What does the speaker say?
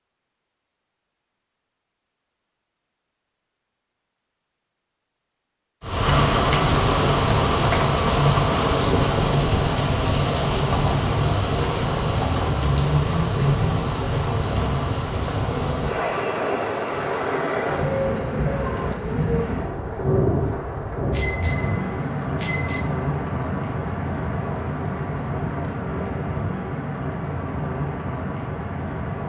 (no speech)